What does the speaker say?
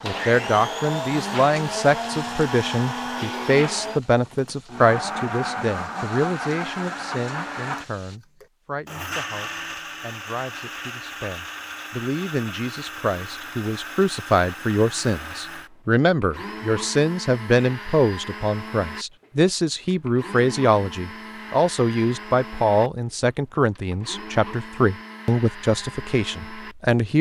With their doctrine, these lying sects of perdition deface the benefits of Christ to this day. The realization of sin, in turn, frightens the heart and drives it to despair. Believe in Jesus Christ, who was crucified for your sins. Remember, your sins have been imposed upon Christ. This is Hebrew phraseology, also used by Paul in 2 Corinthians chapter 3, with justification. And here